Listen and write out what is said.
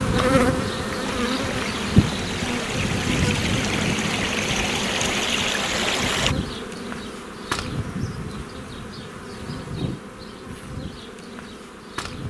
(no speech)